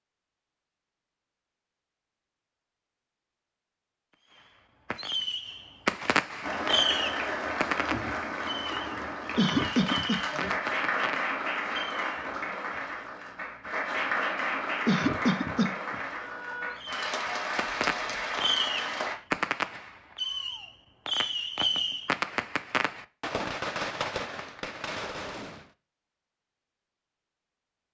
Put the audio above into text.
(no speech)